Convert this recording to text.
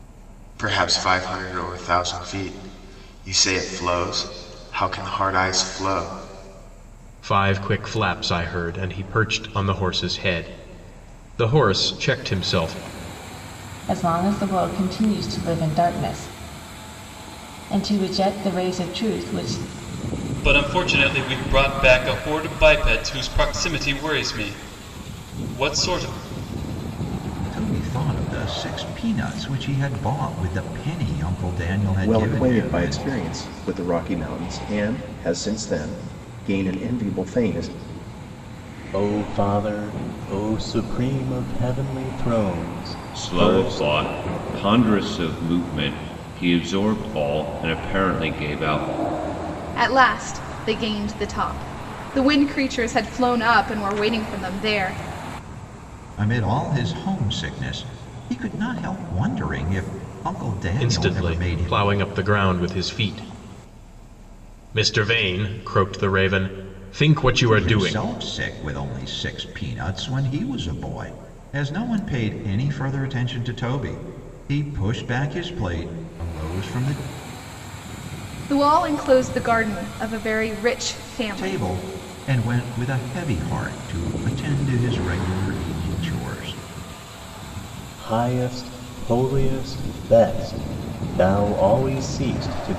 Perhaps 500 or 1,000 feet. You say it flows? How can hard ice flow? 5 quick flaps I heard, and he perched on the horse's head. The horse checked himself. As long as the world continues to live in darkness, and to reject the rays of truth which... But unfortunately we've brought back a horde of bipeds whose proximity worries me. What sort of... Toby thought of the 6 peanuts which he had bought with the penny Uncle Daniel had given him. Well acquainted by experience with the Rocky Mountains, and has since then gained an enviable fame as... O Father, O Supreme of Heavenly Thrones. Slow of thought, ponderous of movement, he absorbed all and apparently gave out. At last, they gained the top. The wind creatures had flown up and were waiting for them there. Amid all his homesickness, he could not help wondering if Uncle Daniel instantly never made him... plowing up the ground with his feet. Mr. Vane, croaked the raven, think what you are doing. Himself sick with only 6 peanuts when he was a boy. As no one paid any further attention to Toby, he pushed back his plate, arose from the wall enclosed the garden of a very rich family table, and went with a heavy heart to attend to his regular evening chores. Highest, holiest, best, thou always seekst to